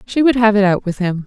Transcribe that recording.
She would have it out with him.